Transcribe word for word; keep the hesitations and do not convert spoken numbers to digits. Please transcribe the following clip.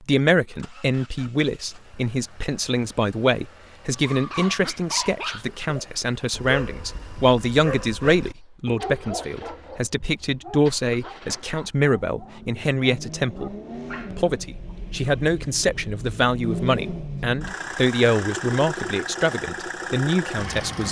The American N P Willis, in his Pencilings by the Way, has given an interesting sketch of the Countess and her surroundings, while the younger Disraeli, Lord Beaconsfield, has depicted D'Orsay as Count Mirabel in Henrietta Temple. Poverty. She had no conception of the value of money, and, though the Earl was remarkably extravagant, the new Countess was